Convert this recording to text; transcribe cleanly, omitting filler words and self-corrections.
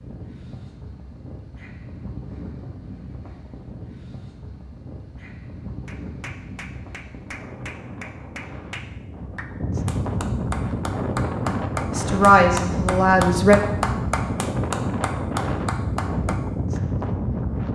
It's the rise of Vlad's